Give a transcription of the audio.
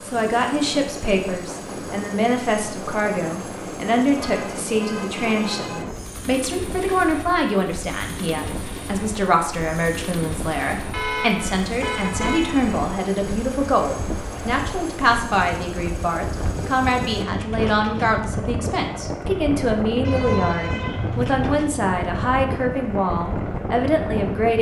So I got his ship's papers and the manifest of cargo, and undertook to see to the transshipment. Matron for the corner flag, you understand, he added, as Mr. Rossiter emerged from Lynn's lair. Ensign and Sandy Turnbull headed a beautiful goal. Naturally to pacify the aggrieved Bart, Comrade B had to lay it on regardless of the expense. Looking into a mean little yard, with on one side a high curving wall, evidently of grade